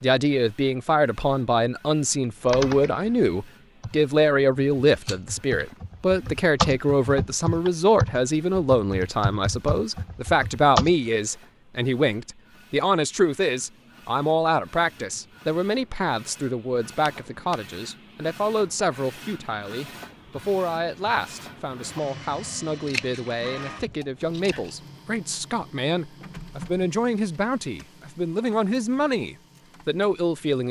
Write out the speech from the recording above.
The idea of being fired upon by an unseen foe would, I knew, give Larry a real lift of the spirit. But the caretaker over at the summer resort has even a lonelier time, I suppose. The fact about me is, and he winked, the honest truth is, I'm all out of practice. There were many paths through the woods back of the cottages, and I followed several futilely, before I at last found a small house snugly hid away in a thicket of young maples. Great Scott, man! I've been enjoying his bounty. I've been living on his money! That no ill feeling